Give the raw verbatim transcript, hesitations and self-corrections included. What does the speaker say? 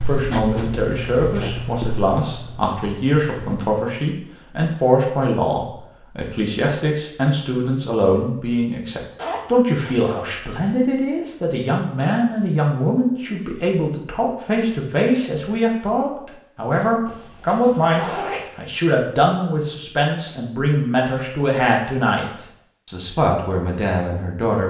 Personal military service was at last, after years of controversy, enforced by law, ecclesiastics and students alone being exempt. Don't you feel how splendid it is that a young man and a young woman should be able to talk face to face as we have talked? However, come what might, I should have done with suspense and bring matters to a head tonight. The spot where Madame and her daughter